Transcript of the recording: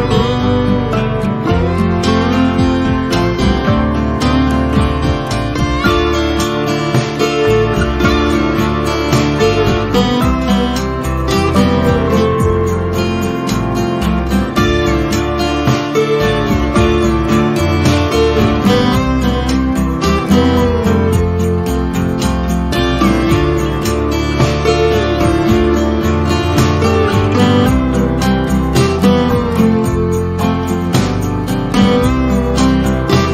(no speech)